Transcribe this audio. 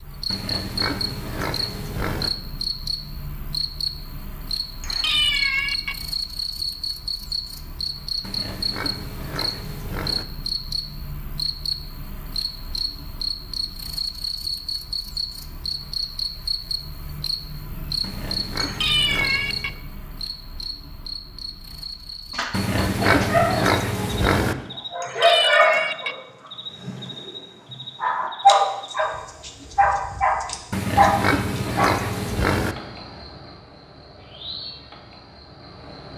(no speech)